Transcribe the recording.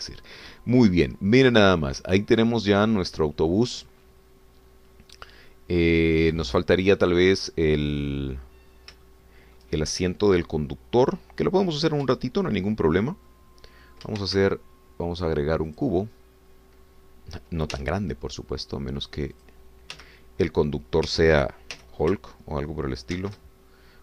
Muy bien, miren nada más, ahí tenemos ya nuestro autobús. Nos faltaría tal vez el asiento del conductor, que lo podemos hacer en un ratito, no hay ningún problema. Vamos a agregar un cubo, no tan grande por supuesto, a menos que el conductor sea Hulk o algo por el estilo.